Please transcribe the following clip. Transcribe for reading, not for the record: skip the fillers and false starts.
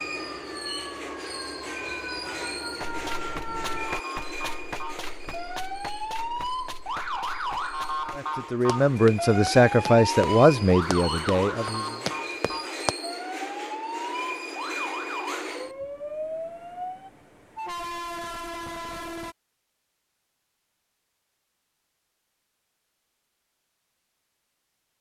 At the remembrance of the sacrifice that was made the other day.